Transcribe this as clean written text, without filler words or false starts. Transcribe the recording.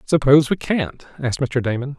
"Suppose we can't?" asked Mr. Damon.